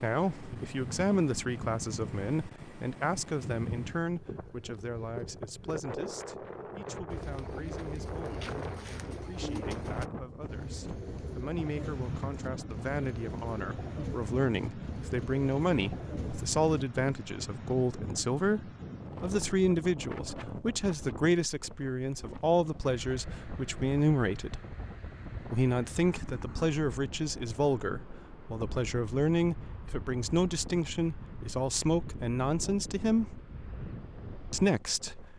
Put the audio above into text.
Now, if you examine the three classes of men, and ask of them in turn which of their lives is pleasantest, each will be found praising his own and appreciating that of others. The moneymaker will contrast the vanity of honor, or of learning, if they bring no money, with the solid advantages of gold and silver. Of the three individuals, which has the greatest experience of all the pleasures which we enumerated? Will he not think that the pleasure of riches is vulgar, while the pleasure of learning, if it brings no distinction, is all smoke and nonsense to him? Next,